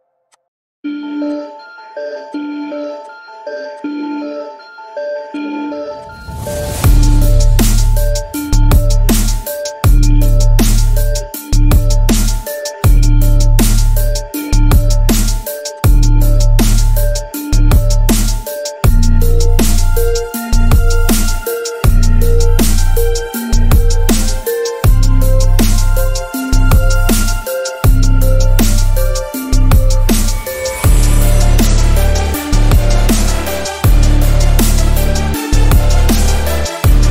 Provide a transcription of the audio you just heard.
(no speech)